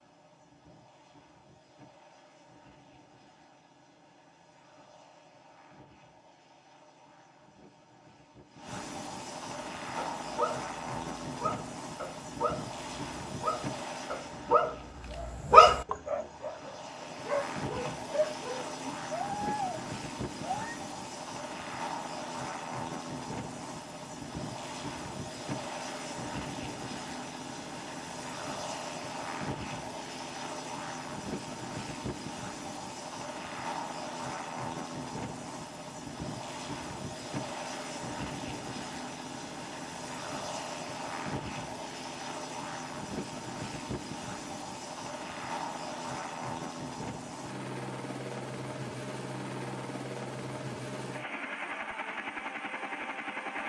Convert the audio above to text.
(no speech)